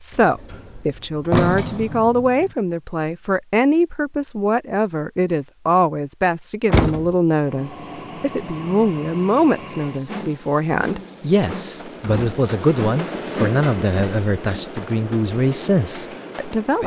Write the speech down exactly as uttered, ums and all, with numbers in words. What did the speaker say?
So, if children are to be called away from their play for any purpose whatever, it is always best to give them a little notice, if it be only a moment's notice beforehand. Yes, but it was a good one, for none of them have ever touched the Green Gooseberry since. Develop